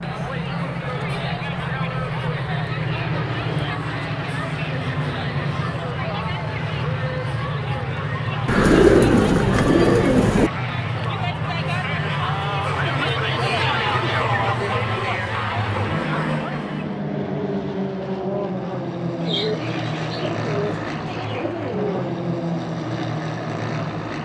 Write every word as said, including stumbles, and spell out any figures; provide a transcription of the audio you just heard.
(no speech)